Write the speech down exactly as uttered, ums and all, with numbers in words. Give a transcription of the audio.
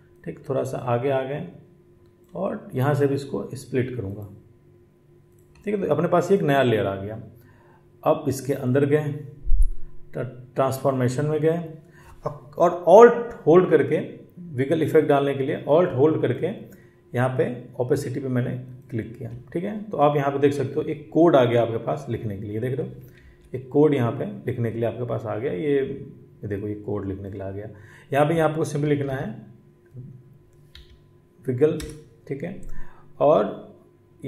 ठीक, थोड़ा सा आगे आ गए और यहाँ से भी इसको स्प्लिट करूँगा। ठीक है, तो अपने पास एक नया लेयर आ गया। अब इसके अंदर गए, ट्रांसफॉर्मेशन में गए और ऑल्ट होल्ड करके विगल इफेक्ट डालने के लिए ऑल्ट होल्ड करके यहाँ पे ओपेसिटी पे मैंने क्लिक किया। ठीक है, तो आप यहाँ पे देख सकते हो एक कोड आ गया आपके पास लिखने के लिए, देख रहे हो एक कोड यहाँ पे लिखने के लिए आपके पास आ गया। ये, ये देखो ये कोड लिखने के लिए आ गया। यहाँ पे आपको सिंपल लिखना है विगल, ठीक है, और